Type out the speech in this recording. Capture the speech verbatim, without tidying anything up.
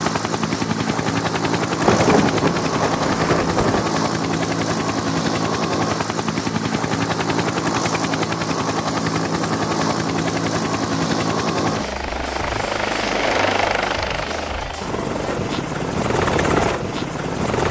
(no speech)